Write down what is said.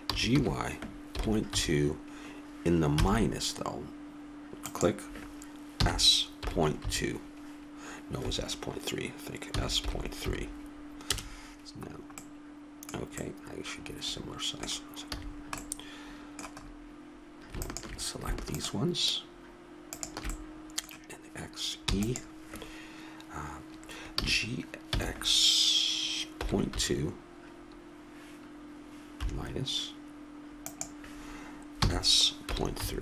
GY 0.2 in the minus though. Click S.2. No, it was S.3. I think S.3. Now, okay, I should get a similar size. Select these ones. And XE. GX 0.2 minus S.3.